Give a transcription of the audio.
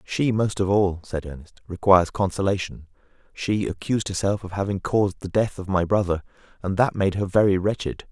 "She most of all," said Ernest, "requires consolation. She accused herself of having caused the death of my brother, and that made her very wretched.